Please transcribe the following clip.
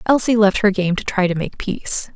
Elsie left her game to try to make peace.